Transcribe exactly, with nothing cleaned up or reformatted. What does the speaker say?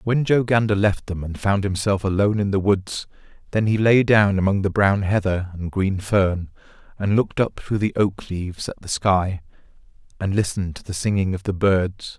When Joe Gander left them and found himself alone in the woods, then he lay down among the brown heather and green fern, and looked up through the oak leaves at the sky, and listened to the singing of the birds.